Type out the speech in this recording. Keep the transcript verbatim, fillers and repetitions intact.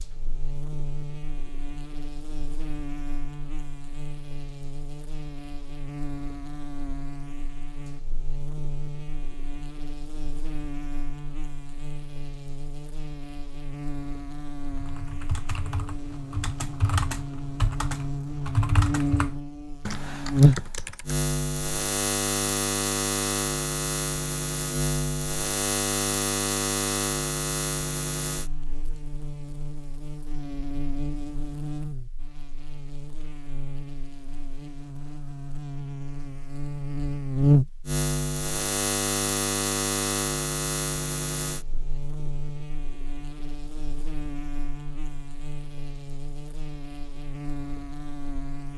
(no speech)